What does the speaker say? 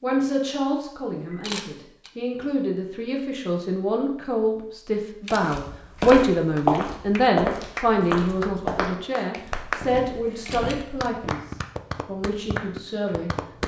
When Sir Charles Collingham entered, he included the three officials in one cold, stiff bow, waited a moment, and then, finding he was not offered a chair, said with stolid politeness, from which he could survey